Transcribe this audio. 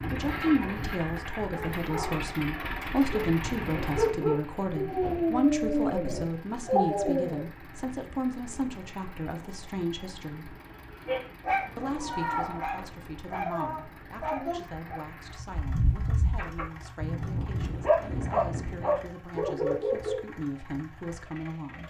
Projecting many tales told of the Headless Horseman, most of them too grotesque to be recorded, one truthful episode must needs be given, since it forms an essential chapter of this strange history. The last speech was an apostrophe to the mob, after which Zed waxed silent, with his head among the spray of the acacias, and his eyes peering through the branches in acute scrutiny of him who was coming along.